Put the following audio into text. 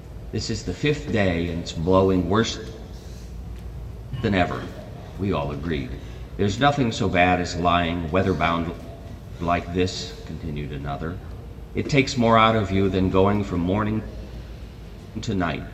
This is the 5th day and it's blowing worse than ever. We all agreed. There's nothing so bad as lying weather-bound like this, continued another. It takes more out of you than going from morning to night.